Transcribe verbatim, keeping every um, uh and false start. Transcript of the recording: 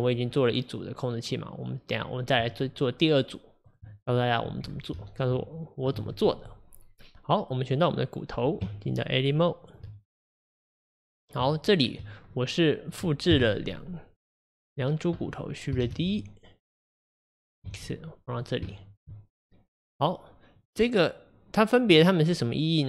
我已经做了一组的控制器嘛，我们等一下我们再来做做第二组，告诉大家我们怎么做，告诉我我怎么做的。好，我们选到我们的骨头，进到 Edit Mode。好，这里我是复制了两两组骨头 ，Shift D X 放到这里。好，这个它分别它们是什么意义呢？